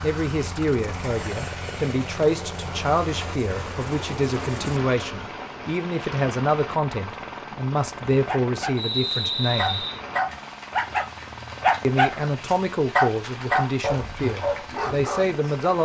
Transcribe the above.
Every hysteria-phobia can be traced to childish fear of which it is a continuation, even if it has another content, and must therefore receive a different name. In the anatomical cause of the condition of fear, they say the medulla